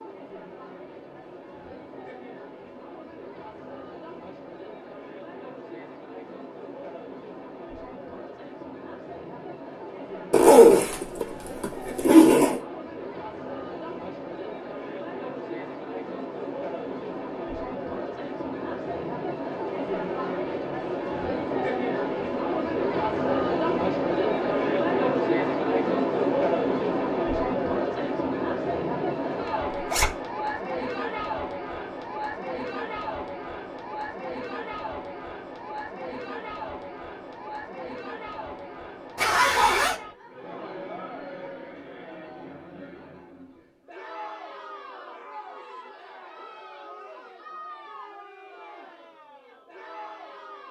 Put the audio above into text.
(no speech)